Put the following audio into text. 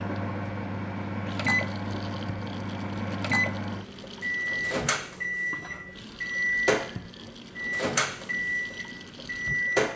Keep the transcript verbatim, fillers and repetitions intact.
(no speech)